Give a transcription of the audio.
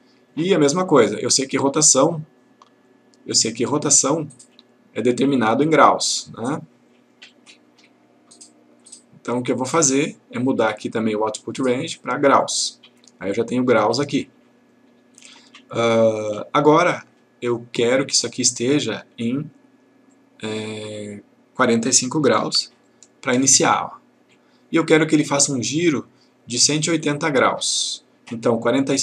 E a mesma coisa, eu sei que rotação é determinado em graus, né? Então o que eu vou fazer é mudar aqui também o output range para graus. Aí eu já tenho graus aqui. Agora eu quero que isso aqui esteja em 45 graus para iniciar. Ó. E eu quero que ele faça um giro de 180 graus. Então 45